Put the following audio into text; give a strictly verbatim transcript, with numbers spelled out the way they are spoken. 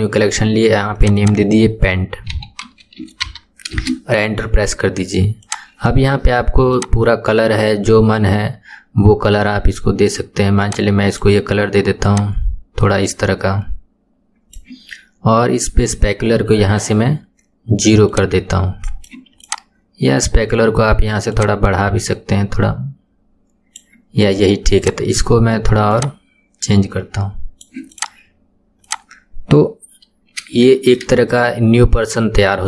New collection लिए, यहाँ पे नेम दे दिए पेंट और एंटर प्रेस कर दीजिए। अब यहाँ पे आपको पूरा कलर है, जो मन है वो कलर आप इसको दे सकते हैं। मान चलिए मैं इसको ये कलर दे देता हूँ, थोड़ा इस तरह का, और इस पे स्पेकुलर को यहाँ से मैं जीरो कर देता हूँ, या स्पेकुलर को आप यहाँ से थोड़ा बढ़ा भी सकते हैं थोड़ा, या यही ठीक है। तो इसको मैं थोड़ा और चेंज करता हूँ। तो ये एक तरह का न्यू पर्सन तैयार हो